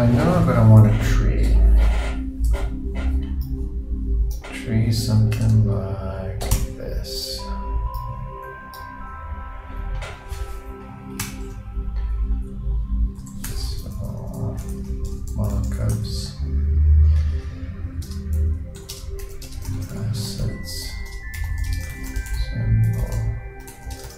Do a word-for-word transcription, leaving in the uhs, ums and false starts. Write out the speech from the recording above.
I know I'm gonna want a tree. Tree something like this. So, markups, assets, symbol.